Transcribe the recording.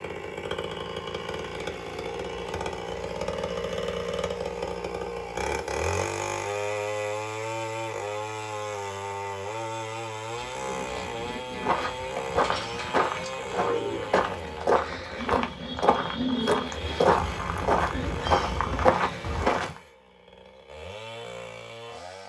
(no speech)